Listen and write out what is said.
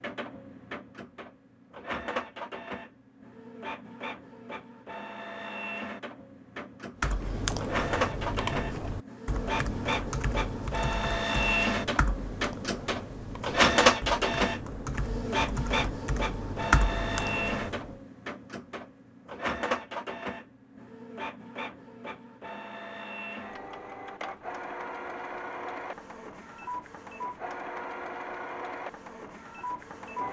(no speech)